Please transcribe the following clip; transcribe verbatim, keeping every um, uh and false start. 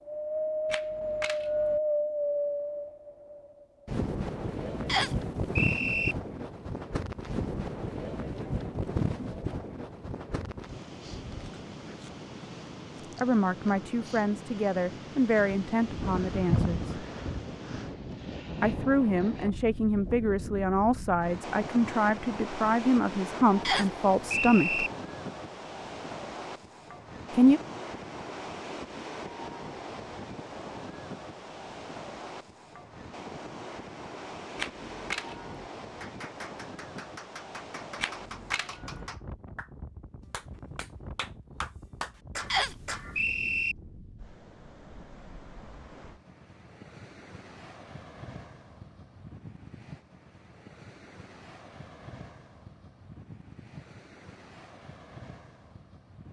I remarked my two friends together and very intent upon the dancers. I threw him, and shaking him vigorously on all sides, I contrived to deprive him of his hump and false stomach. Can you...